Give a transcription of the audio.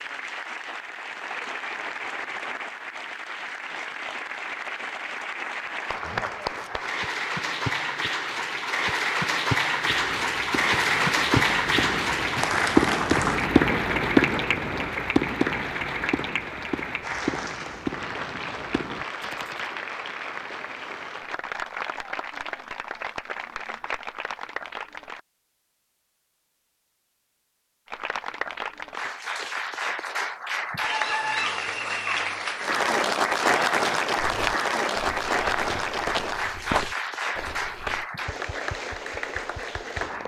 (no speech)